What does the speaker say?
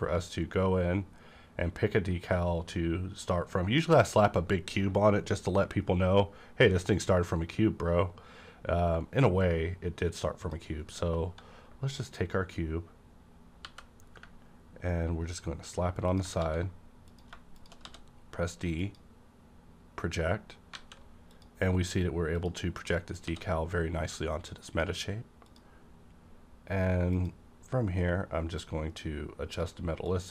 for us to go in and pick a decal to start from. Usually I slap a big cube on it just to let people know, hey, this thing started from a cube, bro. In a way, it did start from a cube. So let's just take our cube and we're just going to slap it on the side, press D, project, and we see that we're able to project this decal very nicely onto this Metashape. And from here, I'm just going to adjust the metallicity